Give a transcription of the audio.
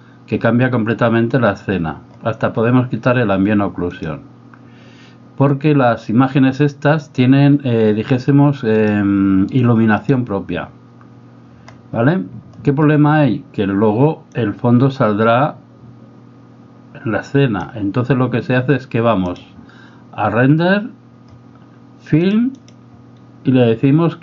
que cambia completamente la escena. Hasta podemos quitar el ambient occlusion, porque las imágenes estas tienen, dijésemos, iluminación propia, ¿vale? ¿Qué problema hay? Que luego el fondo saldrá en la escena. Entonces lo que se hace es que vamos a render, film, y le decimos